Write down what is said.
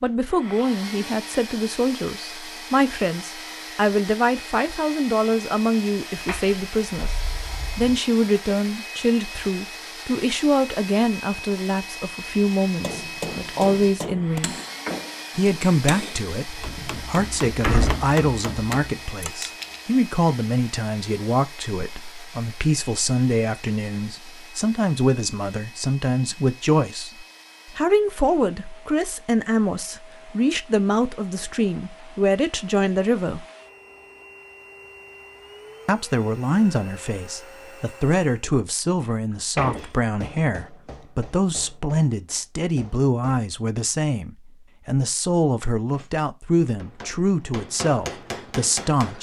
But before going, he had said to the soldiers, "My friends, I will divide $5,000 among you if we save the prisoners." Then she would return, chilled through, to issue out again after the lapse of a few moments, but always in vain. He had come back to it, heartsick of his idols of the marketplace. He recalled the many times he had walked to it on the peaceful Sunday afternoons, sometimes with his mother, sometimes with Joyce. Hurrying forward, Chris and Amos reached the mouth of the stream, where it joined the river. Perhaps there were lines on her face, a thread or two of silver in the soft brown hair, but those splendid, steady blue eyes were the same, and the soul of her looked out through them, true to itself, the staunch,